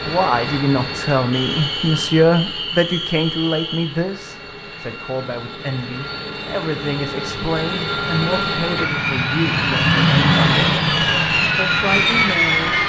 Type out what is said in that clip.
"Why did you not tell me, monsieur, that you came to relate me this?" said Colbert with envy. "Everything is explained, and more favourable for you than for any other." "But why delay?